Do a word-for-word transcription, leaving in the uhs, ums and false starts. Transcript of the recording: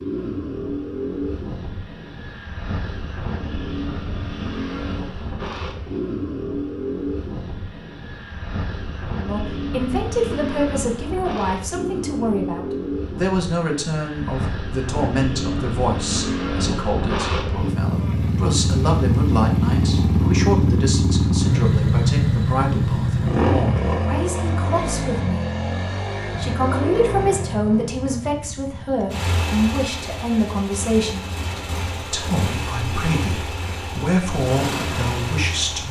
Invented for the purpose of giving a wife something to worry about. There was no return of the torment of the voice, as he called it, poor fellow. It was a lovely moonlight night. We shortened the distance considerably by taking the bridle path in the lawn. Why is he cross with me? She concluded from his tone that he was vexed with her and wished to end the conversation. Tell me, I pray thee, wherefore thou wishest